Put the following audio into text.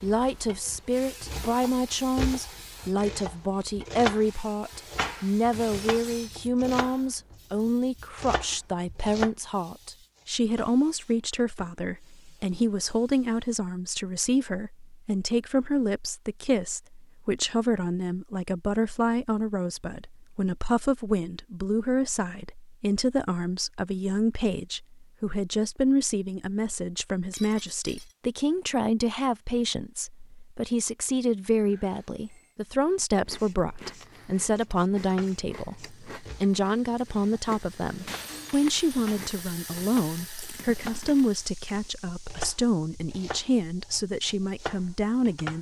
Light of spirit, by my charms, light of body, every part, never weary human arms, only crush thy parent's heart. She had almost reached her father, and he was holding out his arms to receive her and take from her lips the kiss which hovered on them like a butterfly on a rosebud, when a puff of wind blew her aside into the arms of a young page who had just been receiving a message from His Majesty. The king tried to have patience, but he succeeded very badly. The throne steps were brought and set upon the dining table, and John got upon the top of them. When she wanted to run alone, her custom was to catch up a stone in each hand so that she might come down again